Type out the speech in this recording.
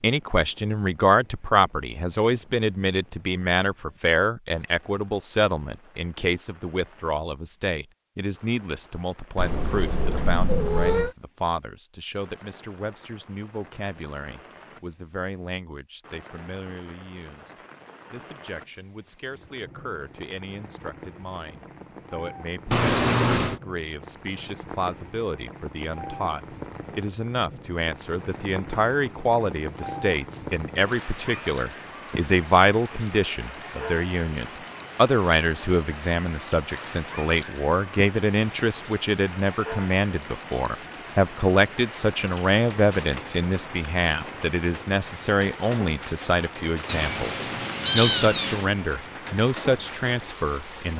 Any question in regard to property has always been admitted to be matter for fair and equitable settlement in case of the withdrawal of estate. It is needless to multiply the proofs that abound in the writings of the fathers to show that Mr. Webster's new vocabulary was the very language they familiarly used. This objection would scarcely occur to any instructed mind, though it may possess a degree of specious plausibility for the untaught. It is enough to answer that the entire equality of the states in every particular is a vital condition of their union. Other writers who have examined the subject since the late war gave it an interest which it had never commanded before, have collected such an array of evidence in this behalf that it is necessary only to cite a few examples. No such surrender, no such transfer in